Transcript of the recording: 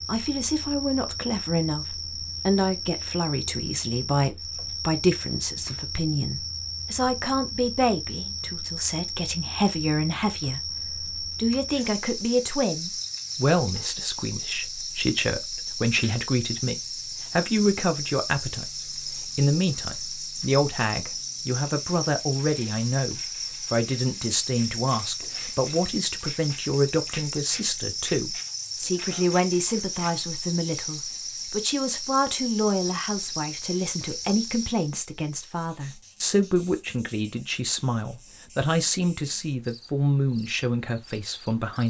I feel as if I were not clever enough, and I get flurried too easily by differences of opinion. "As I can't be baby," Tootle said, getting heavier and heavier. "Do you think I could be a twin?" "Well, Mr. Squeamish," she chirped, when she had greeted me, "have you recovered your appetite? In the meantime, the old hag, you have a brother already, I know, for I didn't disdain to ask, but what is to prevent your adopting a sister too?" Secretly, Wendy sympathised with them a little, but she was far too loyal a housewife to listen to any complaints against father. So bewitchingly did she smile that I seemed to see the full moon showing her face from behind